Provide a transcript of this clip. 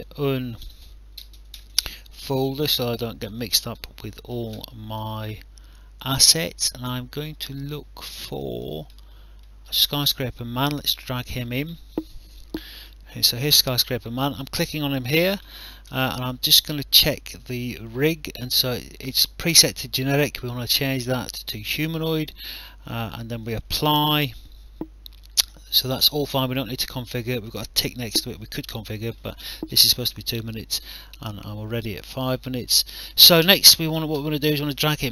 unfolder so I don't get mixed up with all my assets, and I'm going to look for Skyscraper Man. Let's drag him in. Okay, so here's Skyscraper Man. I'm clicking on him here, and I'm just going to check the rig, and so it's preset to generic. We want to change that to humanoid, and then we apply. So that's all fine, we don't need to configure. We've got a tick next to it, we could configure, but this is supposed to be 2 minutes and I'm already at 5 minutes. So next what we want to do is we want to drag him